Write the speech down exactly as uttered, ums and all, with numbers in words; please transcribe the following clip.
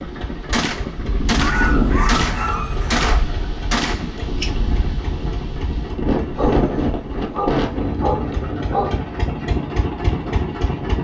(no speech)